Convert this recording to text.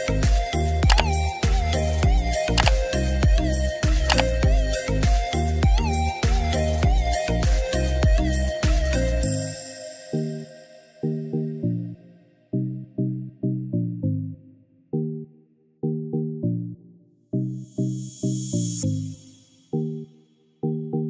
(no speech)